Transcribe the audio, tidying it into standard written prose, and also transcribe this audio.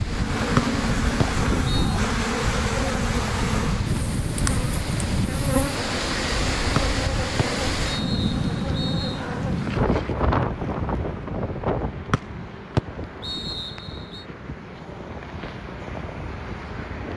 (no speech)